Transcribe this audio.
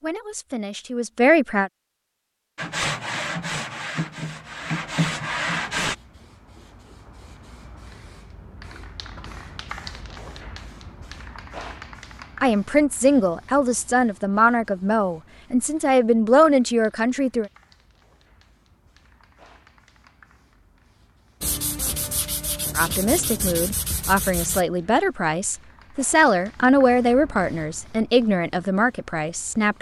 When it was finished, he was very proud. I am Prince Zingle, eldest son of the monarch of Mo, and since I have been blown into your country through... optimistic mood, offering a slightly better price, the seller, unaware they were partners and ignorant of the market price, snapped